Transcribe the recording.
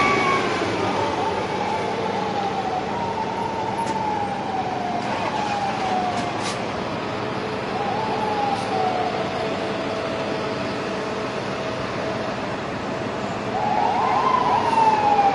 (no speech)